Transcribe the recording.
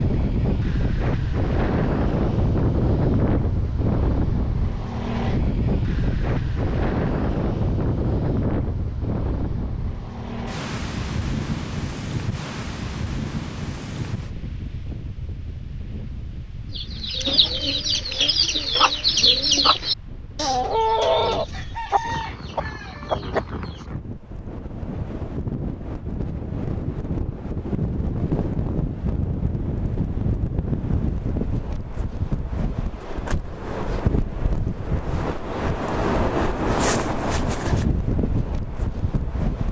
(no speech)